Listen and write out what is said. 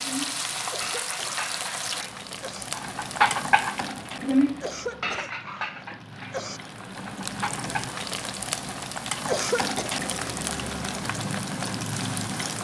(no speech)